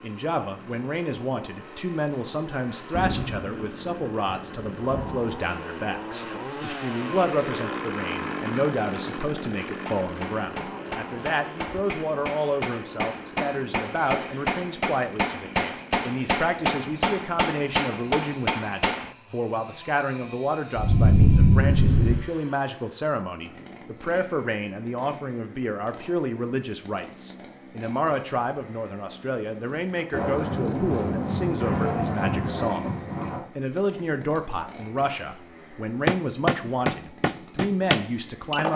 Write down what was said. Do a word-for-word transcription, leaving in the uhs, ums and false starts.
In Java, when rain is wanted, two men will sometimes thrash each other with supple rods till the blood flows down their backs. The streaming blood represents the rain, and no doubt is supposed to make it fall on the ground. After that, he throws water all over himself, scatters it about, and returns quietly to the camp. In these practices, we see a combination of religion with magic, for while the scattering of the water drops by means of branches is a purely magical ceremony, the prayer for rain and the offering of beer are purely religious rites. In the Mara tribe of northern Australia, the rainmaker goes to a pool and sings over it his magic song. In a village near Dorpat in Russia, when rain was much wanted, three men used to climb up